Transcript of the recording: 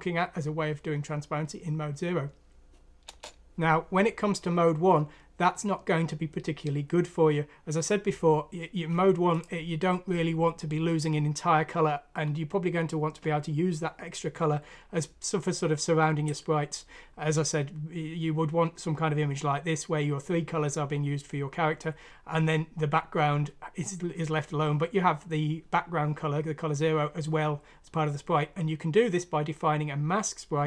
looking at as a way of doing transparency in mode 0. Now, when it comes to mode 1, that's not going to be particularly good for you. As I said before, mode 1, you don't really want to be losing an entire color, and you're probably going to want to be able to use that extra color as for sort of surrounding your sprites. As I said, you would want some kind of image like this where your 3 colors are being used for your character, and then the background is left alone, but you have the background color, the color 0, as well as part of the sprite. And you can do this by defining a mask sprite